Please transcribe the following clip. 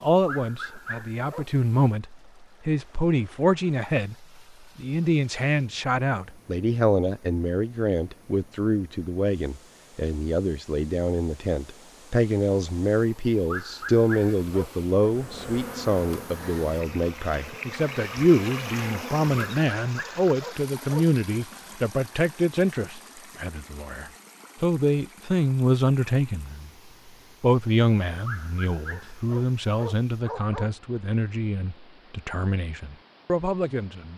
All at once, at the opportune moment, his pony forging ahead, the Indian's hand shot out. Lady Helena and Mary Grant withdrew to the wagon, and the others lay down in the tent. Paganel's merry peals still mingled with the low, sweet song of the wild magpie. Except that you, being a prominent man, owe it to the community to protect its interests, added the lawyer. So the thing was undertaken. Both the young man and the old threw themselves into the contest with energy and determination. Republicans and